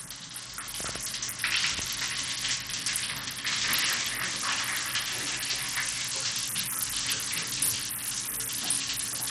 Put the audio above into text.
(no speech)